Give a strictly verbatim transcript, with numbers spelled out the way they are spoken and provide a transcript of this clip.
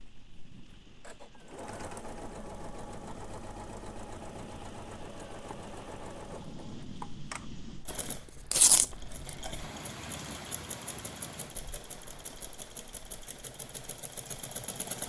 (no speech)